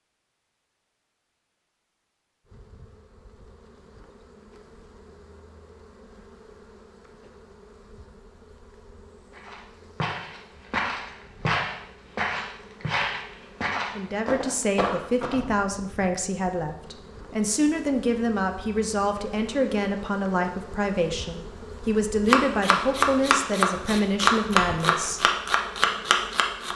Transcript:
Endeavored to save the 50,000 francs he had left, and sooner than give them up, he resolved to enter again upon a life of privation. He was deluded by the hopefulness that is a premonition of madness.